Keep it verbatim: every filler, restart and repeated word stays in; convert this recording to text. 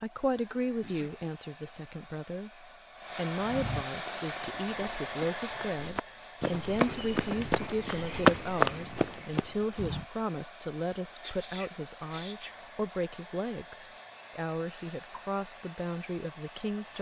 "I quite agree with you," answered the second brother, "and my advice is to eat up this loaf of bread, and then to refuse to give him a bit of ours until he has promised to let us put out his eyes or break his legs." The hour he had crossed the boundary of the King's